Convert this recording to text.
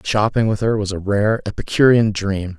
Shopping with her was a rare Epicurean dream.